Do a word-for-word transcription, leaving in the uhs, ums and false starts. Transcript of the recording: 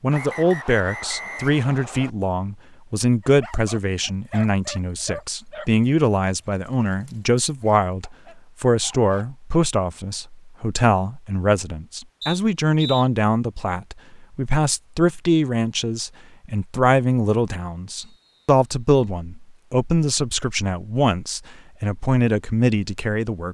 One of the old barracks, three hundred feet long, was in good preservation in nineteen oh six, being utilized by the owner, Joseph Wild, for a store, post office, hotel, and residence. As we journeyed on down the Platte, we passed thrifty ranches and thriving little towns. Resolved to build one, opened the subscription at once, and appointed a committee to carry the work